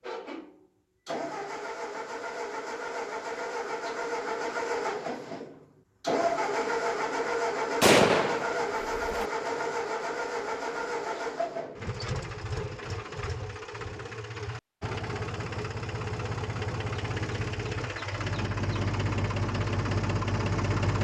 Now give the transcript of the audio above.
(no speech)